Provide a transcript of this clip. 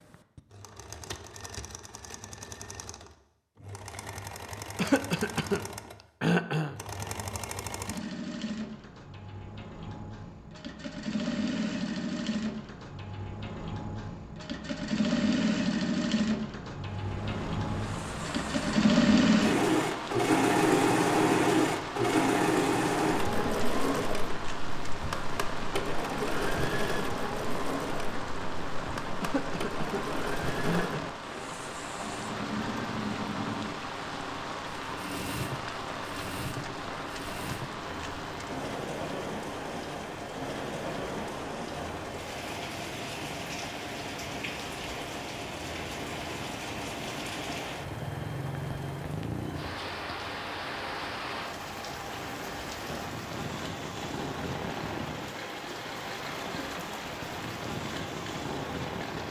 (no speech)